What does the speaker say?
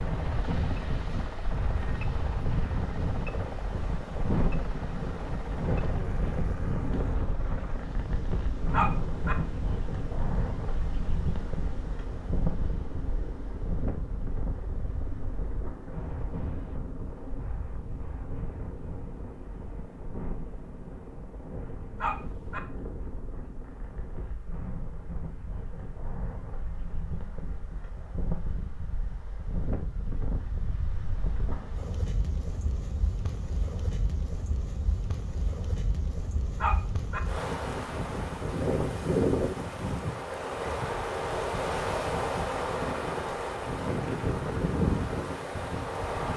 (no speech)